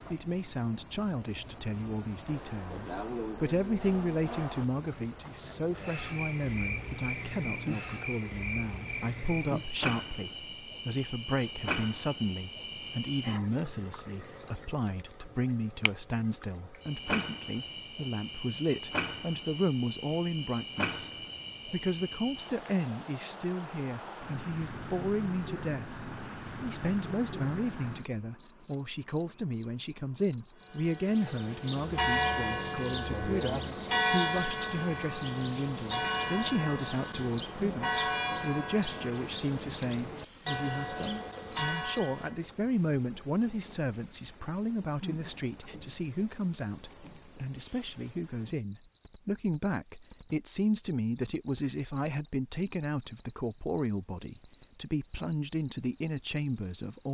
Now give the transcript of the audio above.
It may sound childish to tell you all these details, but everything relating to Marguerite is so fresh in my memory that I cannot help recalling them now. I pulled up sharply, as if a brake had been suddenly, and even mercilessly, applied to bring me to a standstill, and presently the lamp was lit, and the room was all in brightness. Because the Comte de N is still here, and he is boring me to death. We spend most of our evening together, or she calls to me when she comes in. We again heard Marguerite's voice calling to Prudence, who rushed to her dressing room window. Then she held it out towards Prudence, with a gesture which seemed to say, "Will you have some?" I am sure at this very moment one of his servants is prowling about in the street to see who comes out, and especially who goes in. Looking back, it seems to me that it was as if I had been taken out of the corporeal body, to be plunged into the inner chambers of all